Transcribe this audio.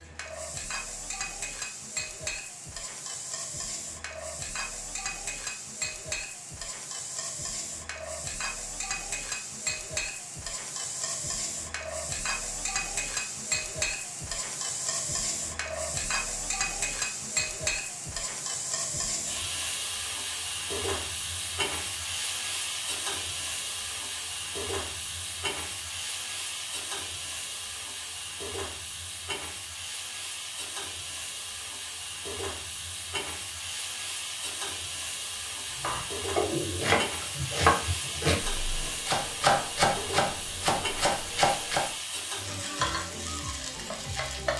(no speech)